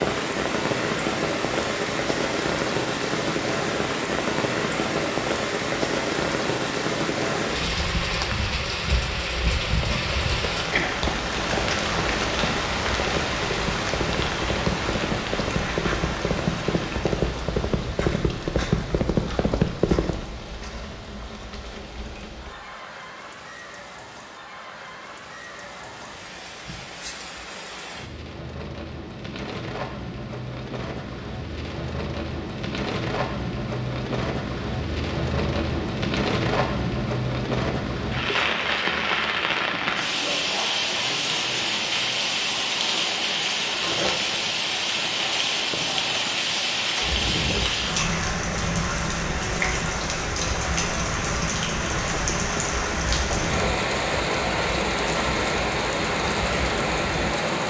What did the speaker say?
(no speech)